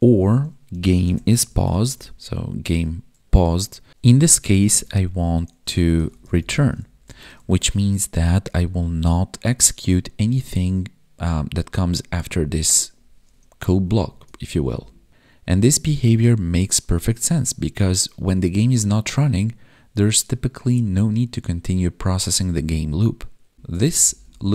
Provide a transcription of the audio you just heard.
or game is paused, so game paused. In this case, I want to return, which means that I will not execute anything that comes after this code block, if you will. And this behavior makes perfect sense because when the game is not running, there's typically no need to continue processing the game loop. This